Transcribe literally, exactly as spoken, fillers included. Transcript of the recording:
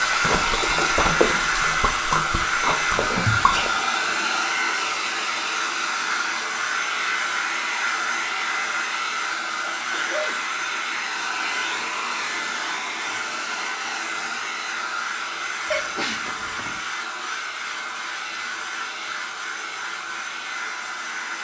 (no speech)